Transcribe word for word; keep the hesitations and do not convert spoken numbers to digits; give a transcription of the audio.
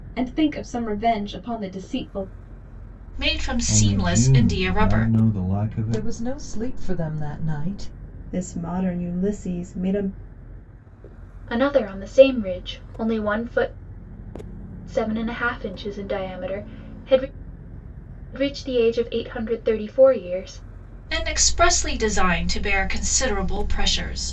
and think of some revenge upon the deceitful. Made from seamless India rubber. I know the lack of it. There was no sleep for them that night. This modern Ulysses made a... Another on the same ridge, only one foot, seven and a half inches in diameter, had re reached the age of eight hundred thirty-four years. And expressly designed to bear considerable pressures.